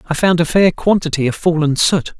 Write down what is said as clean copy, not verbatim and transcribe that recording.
I found a fair quantity of fallen soot,